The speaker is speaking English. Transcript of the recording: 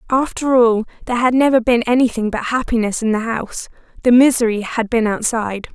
After all, there had never been anything but happiness in the house. The misery had been outside.